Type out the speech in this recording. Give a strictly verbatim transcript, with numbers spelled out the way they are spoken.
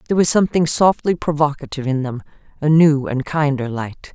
There was something softly provocative in them, a new and kinder light.